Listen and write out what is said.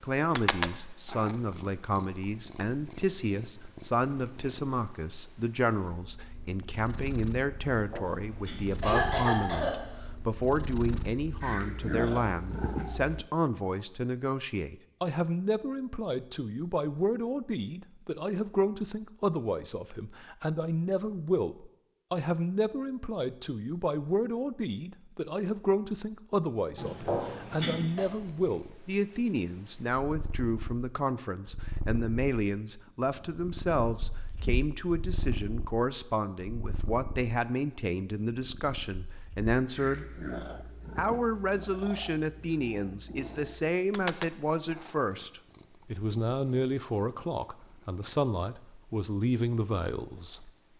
Cleomedes, son of Lycomedes, and Tisias, son of Tisimachus, the generals, encamping in their territory with the above armament, before doing any harm to their land, sent envoys to negotiate. I have never implied to you by word or deed that I have grown to think otherwise of him, and I never will. I have never implied to you by word or deed that I have grown to think otherwise of him, and I never will. The Athenians now withdrew from the conference, and the Melians, left to themselves, came to a decision corresponding with what they had maintained in the discussion, and answered, "Our resolution, Athenians, is the same as it was at first." It was now nearly 4 o'clock, and the sunlight was leaving the vales.